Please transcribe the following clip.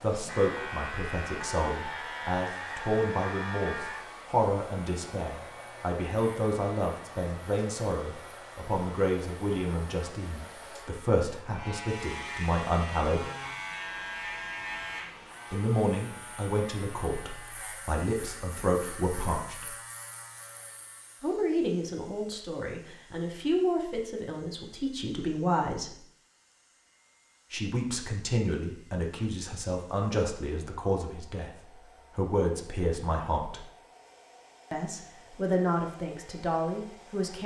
Thus spoke my pathetic soul, as, torn by remorse, horror, and despair, I beheld those I loved spend vain sorrow upon the graves of William and Justine, the first hapless victim to my unhallowed. In the morning I went to the court. My lips and throat were parched. Overeating is an old story, and a few more fits of illness will teach you to be wise. She weeps continually and accuses herself unjustly as the cause of his death. Her words pierce my heart. Yes, with a nod of thanks to Dolly, who was